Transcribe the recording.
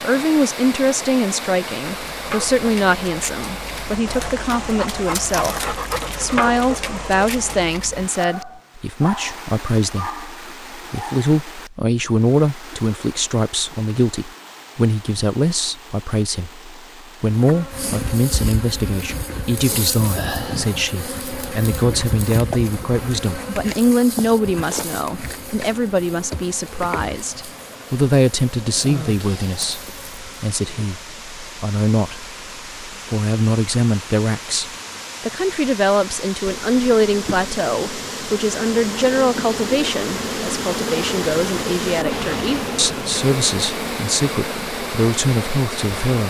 Irving was interesting and striking, though certainly not handsome, but he took the compliment to himself, smiled, bowed his thanks, and said, "If much, I praise them. If little, I issue an order to inflict stripes on the guilty. When he gives out less, I praise him. When more, I commence an investigation." "Egypt is thine," said she, "and the gods have endowed thee with great wisdom." But in England nobody must know, and everybody must be surprised. "Whether they attempt to deceive thee, worthiness," answered he, "I know not, for I have not examined their acts." The country develops into an undulating plateau, which is under general cultivation, as cultivation goes in Asiatic Turkey. Services in secret for the return of health to the pharaoh.